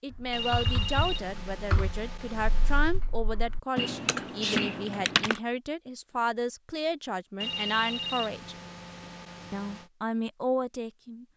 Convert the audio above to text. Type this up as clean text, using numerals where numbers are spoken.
It may well be doubted whether Richard could have triumphed over that coalition, even if he had inherited his father's clear judgment and iron courage. Now I may overtake him,